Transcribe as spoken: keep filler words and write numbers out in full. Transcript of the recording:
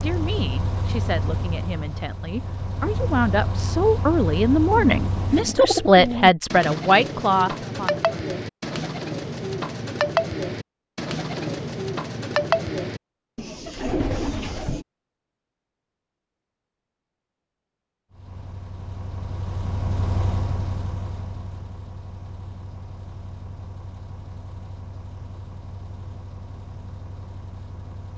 Dear me, she said, looking at him intently. Are you wound up so early in the morning? Mister Split had spread a white cloth upon the